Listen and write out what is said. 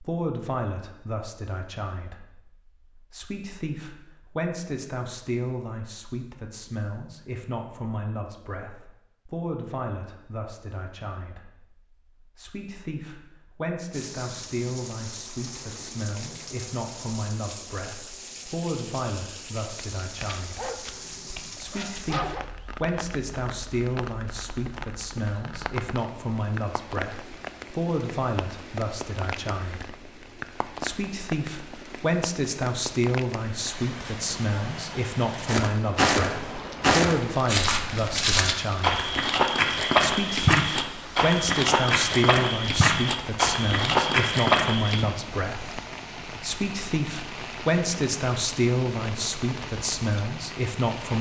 Forward, violet, thus did I chide: Sweet thief, whence didst thou steal thy sweet that smells, if not from my love's breath? Forward, violet, thus did I chide: Sweet thief, whence didst thou steal thy sweet that smells, if not from my love's breath? Forward, violet, thus did I chide: Sweet thief, whence didst thou steal thy sweet that smells, if not from my love's breath? Forward, violet, thus did I chide: Sweet thief, whence didst thou steal thy sweet that smells, if not from my love's breath? Forward, violet, thus did I chide: Sweet thief, whence didst thou steal thy sweet that smells, if not from my love's breath? Sweet thief, whence didst thou steal thy sweet that smells, if not from